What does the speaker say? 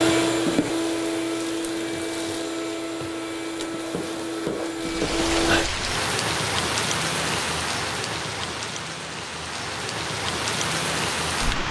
(no speech)